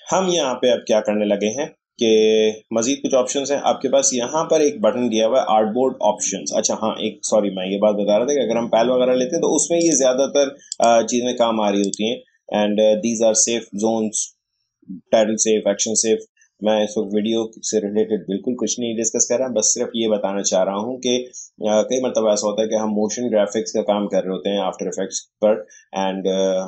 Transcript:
हम यहाँ पे अब क्या करने लगे हैं कि मजीद कुछ ऑप्शंस हैं आपके पास। यहाँ पर एक बटन दिया हुआ है आर्टबोर्ड ऑप्शंस। अच्छा हाँ, मैं ये बात बता रहा था कि अगर हम पैल वगैरह लेते हैं तो उसमें ये ज़्यादातर चीज़ें काम आ रही होती हैं। And these are safe Jones, title safe, action safe. मैं इस वक्त वीडियो से रिलेटेड बिल्कुल कुछ नहीं डिस्कस कर रहा, बस सिर्फ ये बताना चाह रहा हूँ कि कई मतलब ऐसा होता है कि हम मोशन ग्राफिक्स का काम कर रहे होते हैं आफ्टर इफेक्ट्स पर, एंड